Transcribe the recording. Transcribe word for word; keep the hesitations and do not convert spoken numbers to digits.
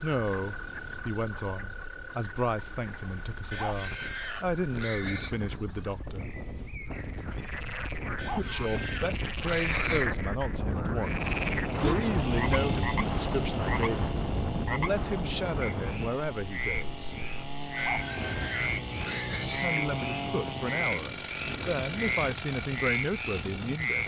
"No," he went on, as Bryce thanked him and took a cigar. "I didn't know you'd finish with the doctor. Put your best plain clothes man onto him at once. You'll easily know him from the description I gave you, and let him shadow him wherever he goes. Kindly lend me this book for an hour. Then, if I see anything very noteworthy in the index,